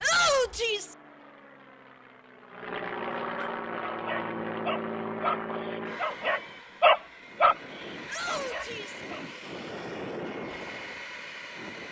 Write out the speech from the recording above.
Oh, jeez! Oh, jeez!